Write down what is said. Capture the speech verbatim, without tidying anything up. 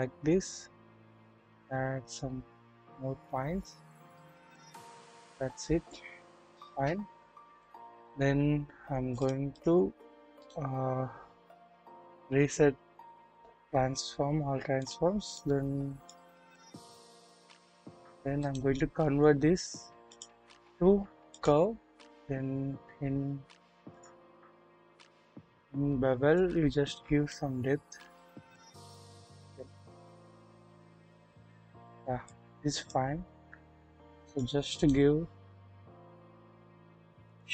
like this. Add some more points. That's it. Fine. Then I'm going to uh, reset transform all transforms. Then then I'm going to convert this to curve. Then in in bevel you just give some depth. Yeah, it's fine. So just to give